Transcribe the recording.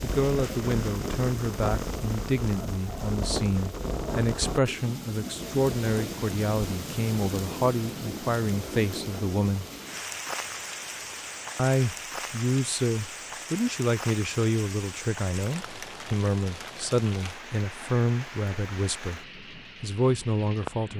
The girl at the window turned her back indignantly on the scene. An expression of extraordinary cordiality came over the haughty, inquiring face of the woman. You, sir, wouldn't you like me to show you a little trick I know? He murmured, suddenly, in a firm, rapid whisper. His voice no longer faltered.